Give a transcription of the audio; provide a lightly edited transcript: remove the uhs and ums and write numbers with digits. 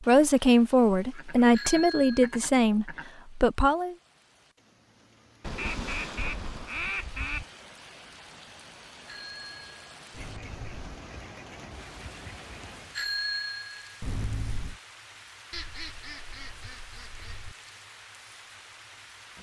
Rosa came forward, and I timidly did the same, but Paula...